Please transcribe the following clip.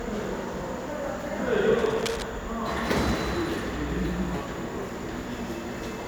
(no speech)